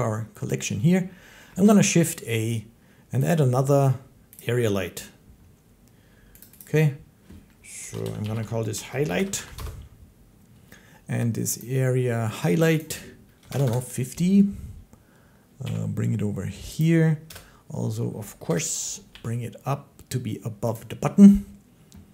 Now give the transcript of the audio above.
our collection here, I'm going to Shift A and add another area light. Okay, so I'm going to call this highlight. And this area highlight, I don't know, 50. Bring it over here. Also, of course, bring it up to be above the button.